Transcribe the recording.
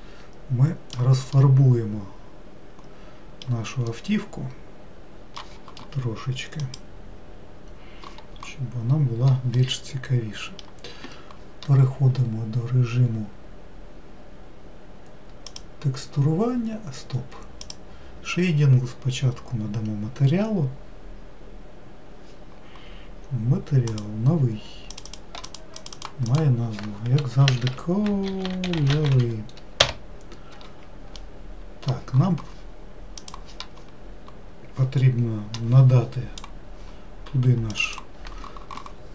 ми розфарбуємо нашу автівку трошечки, щоб вона була більш цікавіша. Переходимо до режиму текстурування. Стоп. Шейдінгу спочатку надамо матеріалу. Матеріал новий. Має назву, як завжди, кольори. Так, нам потрібно надати туди наш